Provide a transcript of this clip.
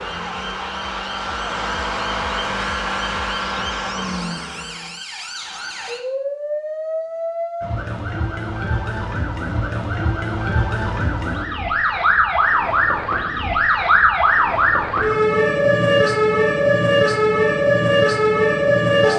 (no speech)